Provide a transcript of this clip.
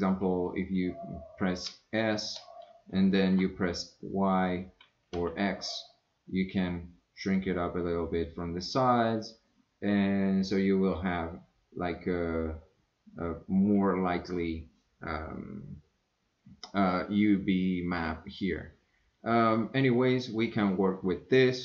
example, if you press S and then you press Y or X, you can shrink it up a little bit from the sides, and so you will have like a more likely UV map here. Anyways, we can work with this.